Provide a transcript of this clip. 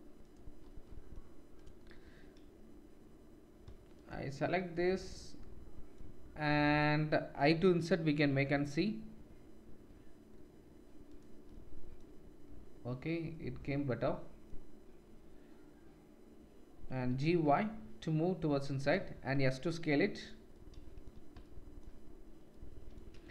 I select this and I to insert we can make and see. Okay, it came better. And GY to move towards inside, and yes to scale it.